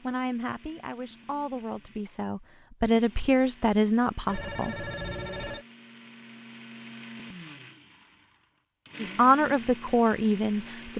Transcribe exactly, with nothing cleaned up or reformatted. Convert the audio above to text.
When I am happy, I wish all the world to be so, but it appears that is not possible. The honor of the corps even, the